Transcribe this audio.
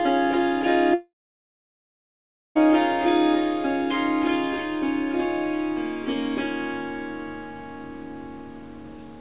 (no speech)